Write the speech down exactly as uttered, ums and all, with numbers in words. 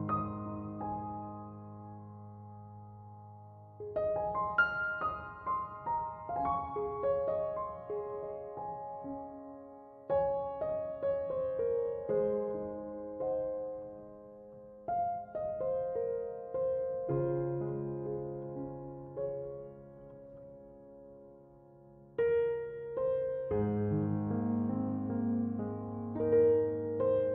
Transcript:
(no speech)